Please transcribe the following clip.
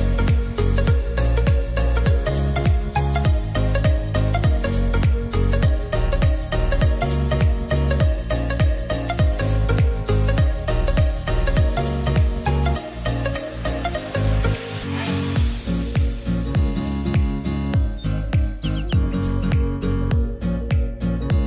(no speech)